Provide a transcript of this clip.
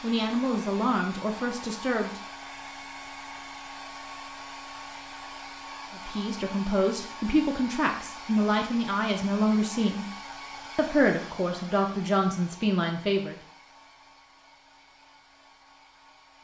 When the animal is alarmed or first disturbed, appeased or composed, the pupil contracts, and the light in the eye is no longer seen. You have heard, of course, of Dr. Johnson's feline favorite,